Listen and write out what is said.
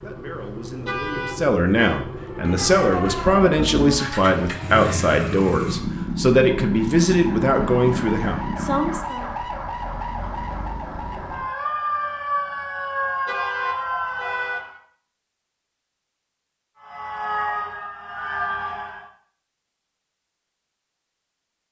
That barrel was in the Williams cellar now, and the cellar was providentially supplied with outside doors, so that it could be visited without going through the house. Song stop.